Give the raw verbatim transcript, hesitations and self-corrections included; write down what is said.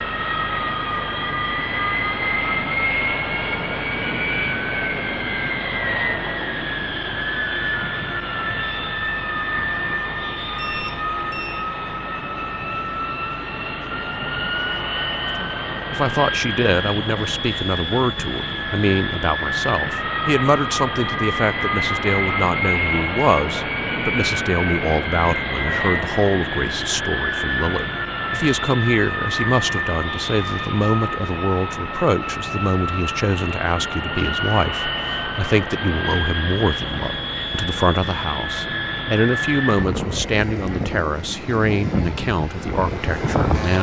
If I thought she did, I would never speak another word to her. I mean, about myself. He had muttered something to the effect that Missus Dale would not know who he was, but Missus Dale knew all about him and had heard the whole of Grace's story from Lily. If he has come here, as he must have done, to say that the moment of the world's reproach is the moment he has chosen to ask you to be his wife, I think that you will owe him more than love. To the front of the house, and in a few moments was standing on the terrace, hearing an account of the architecture of man